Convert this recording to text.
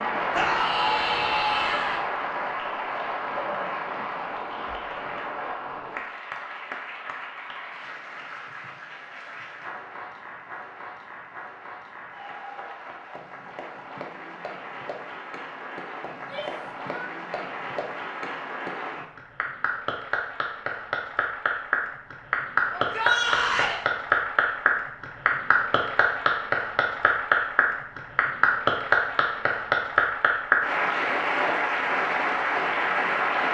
(no speech)